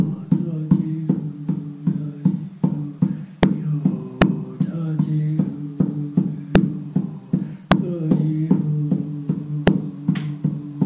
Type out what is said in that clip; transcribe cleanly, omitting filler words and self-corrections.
(no speech)